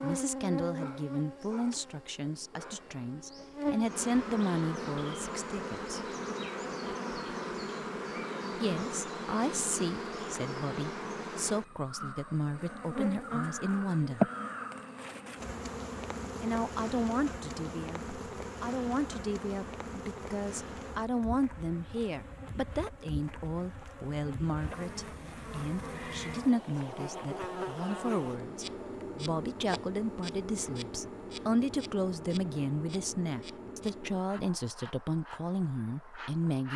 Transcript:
Mrs. Kendall had given full instructions as to trains and had sent the money for 6 tickets. "Yes, I see," said Bobby, so crossly that Margaret opened her eyes in wonder. "You know, I don't want to divvy up. I don't want to divvy up because I don't want them here." "But that ain't all," wailed Margaret, and she did not notice that one of her words. Bobby chuckled and parted his lips, only to close them again with a snap. The child insisted upon calling her, and Maggie